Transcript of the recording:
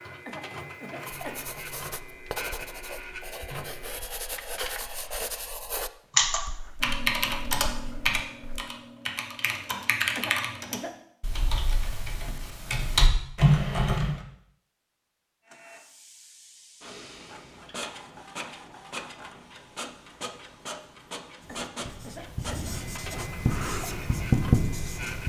(no speech)